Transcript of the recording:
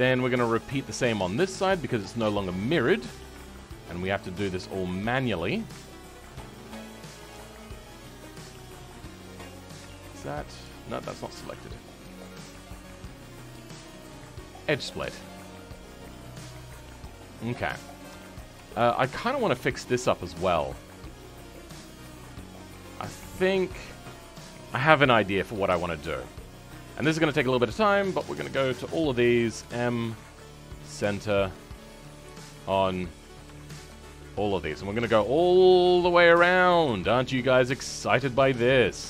Then we're going to repeat the same on this side because it's no longer mirrored. And we have to do this all manually. Is that... No, that's not selected. Edge split. Okay. I kind of want to fix this up as well. I think I have an idea for what I want to do. And this is going to take a little bit of time, but we're going to go to all of these. M, center, on all of these. And we're going to go all the way around. Aren't you guys excited by this?